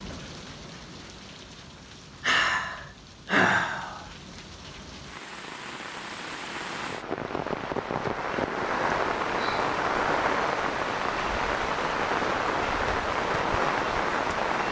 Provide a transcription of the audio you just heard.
(no speech)